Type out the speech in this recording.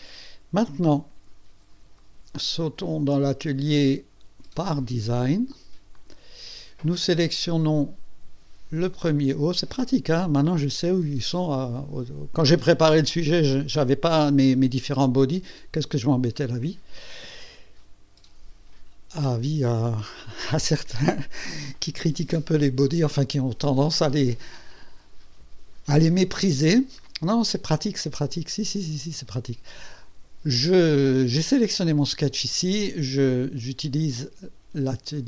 Maintenant, sautons dans l'atelier par design. Nous sélectionnons le premier. Oh, c'est pratique, hein? Maintenant je sais où ils sont. Quand j'ai préparé le sujet, je n'avais pas mes différents bodies. Qu'est-ce que je m'embêtais la vie? Avis à certains qui critiquent un peu les bodies, enfin qui ont tendance à les mépriser. Non, c'est pratique, c'est pratique. Si, c'est pratique. J'ai sélectionné mon sketch ici. J'utilise l'atelier